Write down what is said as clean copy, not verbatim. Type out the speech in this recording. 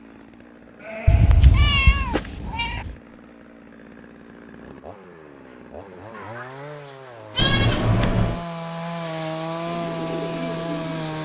(no speech)